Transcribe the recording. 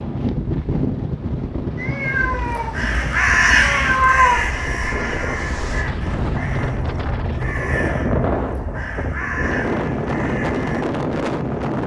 (no speech)